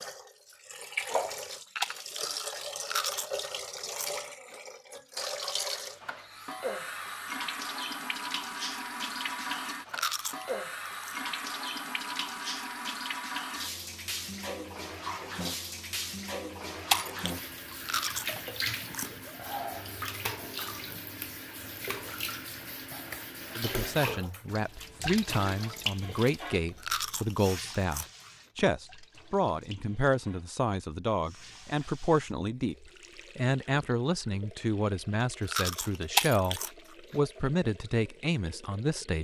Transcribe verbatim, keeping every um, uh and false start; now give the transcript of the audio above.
The procession rapped three times on the great gate with a gold staff. Chest, broad in comparison to the size of the dog, and proportionately deep. And after listening to what his master said through the shell, was permitted to take Amos on this stage.